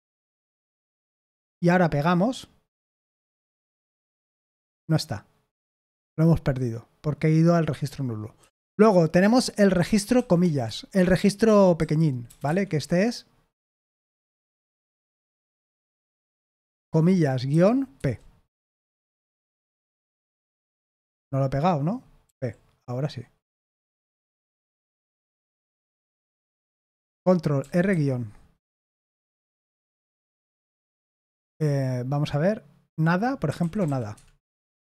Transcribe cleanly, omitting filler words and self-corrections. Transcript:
Y ahora pegamos. No está. Lo hemos perdido porque he ido al registro nulo. Luego tenemos el registro comillas, el registro pequeñín, ¿vale? Que este es comillas-p. No lo he pegado, ¿no? P. Ahora sí. Control R-. Vamos a ver. Nada, por ejemplo, nada.